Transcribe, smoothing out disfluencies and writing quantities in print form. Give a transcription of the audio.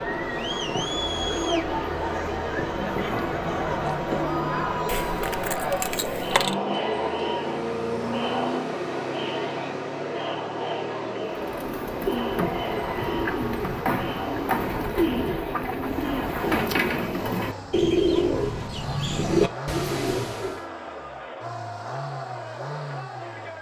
(no speech)